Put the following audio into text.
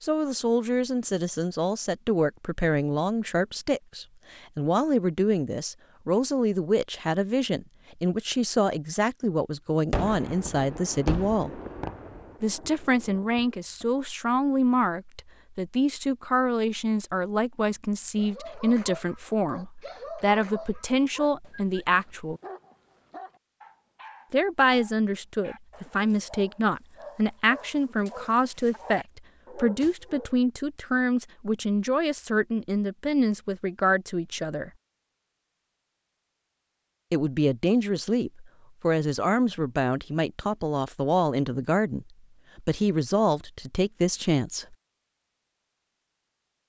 So the soldiers and citizens all set to work preparing long, sharp sticks. And while they were doing this, Rosalie the Witch had a vision in which she saw exactly what was going on inside the city wall. This difference in rank is so strongly marked that these two correlations are likewise conceived in a different form, that of the potential and the actual. Thereby is understood, if I mistake not, an action from cause to effect, produced between two terms which enjoy a certain independence with regard to each other. It would be a dangerous leap, for as his arms were bound he might topple off the wall into the garden. But he resolved to take this chance.